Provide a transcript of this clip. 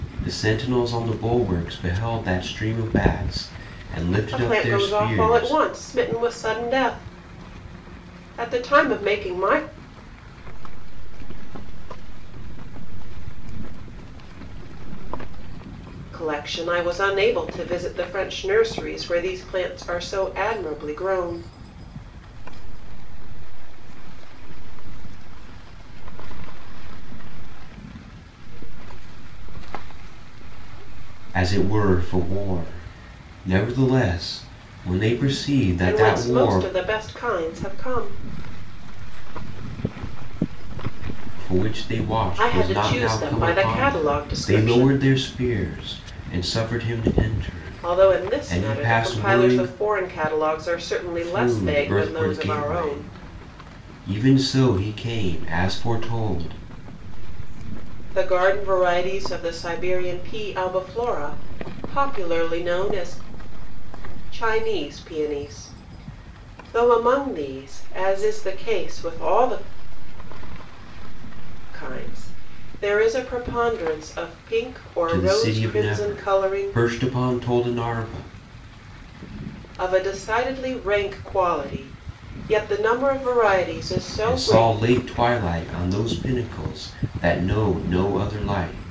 The sentinels on the bulwarks beheld that stream of bats, and lifted up their spears. The plant goes off all at once, smitten with sudden death. At the time of making my... collection, I was unable to visit the French nurseries where these plants are so admirably grown. As it were for war. Nevertheless, when they perceived that that war... most of the best kinds have come. For which they watched I had to choose them by the catalogue description. They lowered their spears, and suffered him to enter. Although in this matter, the compilers of foreign catalogues are certainly less vague than those of our own. Even so he came, as foretold. The garden varieties of the Siberian P. albiflora, popularly known as Chinese peonies. Though among these, as is the case with all the kinds, there is a preponderance of pink or rose-crimson coloring perched upon Toldenarva, of a decidedly rank quality, yet the number of varieties is so great. I saw late twilight on those pinnacles that know no other light.